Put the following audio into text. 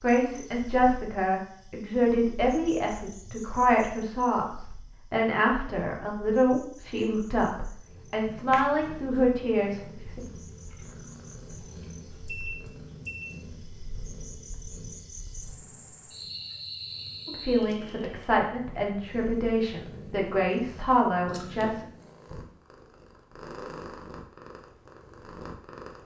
Grace and Jessica exerted every effort to quiet her sobs, and after a little she looked up, and smiling through her tears, feelings of excitement and trepidation that Grace Harlowe and Jessica